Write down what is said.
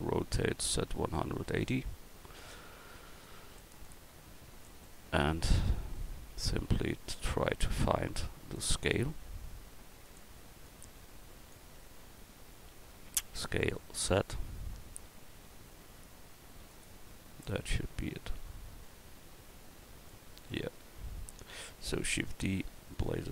rotates at 180, and simply try to find the scale. Scale set. That should be it. Yeah. So Shift D, blaze